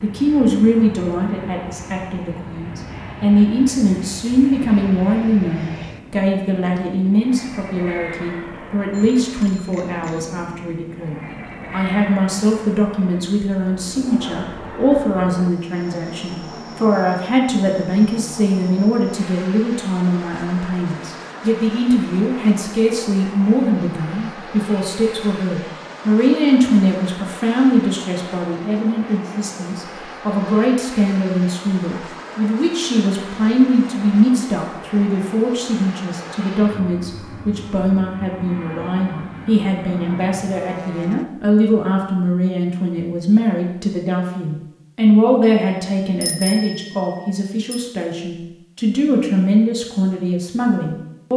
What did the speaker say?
The king was really delighted at this act of the queen's, and the incident, soon becoming widely known, gave the latter immense popularity for at least 24 hours after it occurred. I have myself the documents with her own signature authorising the transaction, for I've had to let the bankers see them in order to get a little time on my own payments. Yet the interview had scarcely more than begun before steps were heard. Marie Antoinette was profoundly distressed by the evident existence of a great scandal in swindle, with which she was plainly to be mixed up through the forged signatures to the documents which Beaumont had been relying on. He had been ambassador at Vienna a little after Marie Antoinette was married to the Dauphin, and while they had taken advantage of his official station to do a tremendous quantity of smuggling.